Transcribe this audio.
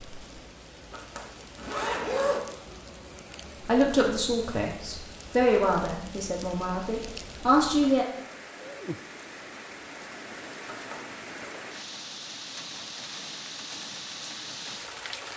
I looked up the Saltcoats. "Very well then," he said more mildly. "Ask Juliet."